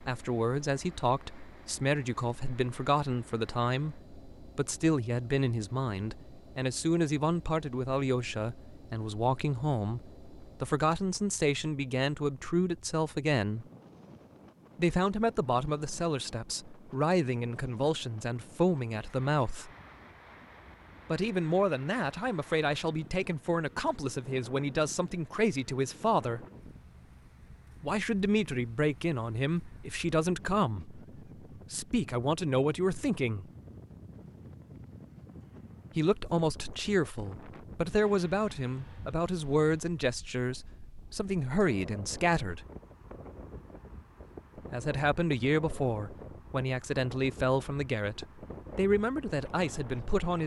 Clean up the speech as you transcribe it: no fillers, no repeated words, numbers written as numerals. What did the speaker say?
Afterwards, as he talked, Smerdyakov had been forgotten for the time, but still he had been in his mind, and as soon as Ivan parted with Alyosha and was walking home, the forgotten sensation began to obtrude itself again. They found him at the bottom of the cellar steps, writhing in convulsions and foaming at the mouth. "But even more than that, I'm afraid I shall be taken for an accomplice of his when he does something crazy to his father. Why should Dmitri break in on him if she doesn't come? Speak, I want to know what you are thinking." He looked almost cheerful, but there was about him, about his words and gestures, something hurried and scattered. As had happened a year before, when he accidentally fell from the garret, they remembered that ice had been put on